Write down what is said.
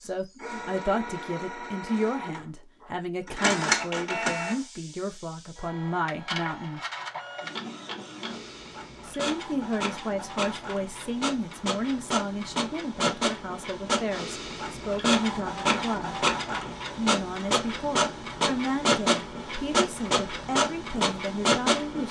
So I thought to give it into your hand, having a kindness for you because you feed your flock upon my mountain." Soon he heard his wife's harsh voice singing its morning song as she went about her household affairs, stroking her daughter's glove. Went on as before. From that day, Peter saved up every penny that his daughter wished